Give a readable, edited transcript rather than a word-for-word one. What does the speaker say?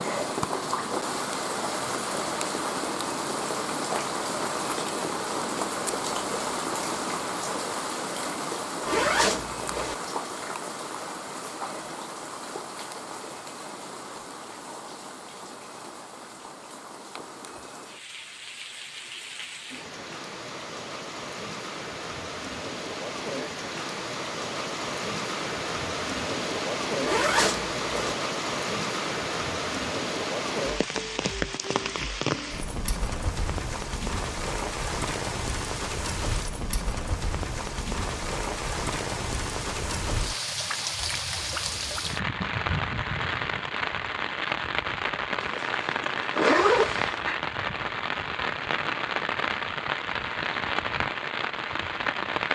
(no speech)